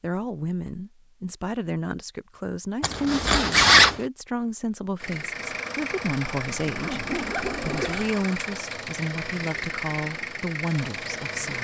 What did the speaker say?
They're all women, in spite of their nondescript clothes. Nice women, too. Good, strong, sensible faces. A good one for his age. But his real interest was in what he loved to call the wonders of science.